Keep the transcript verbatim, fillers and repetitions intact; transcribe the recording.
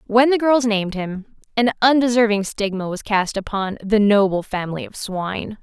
When the girls named him, an undeserving stigma was cast upon the noble family of swine.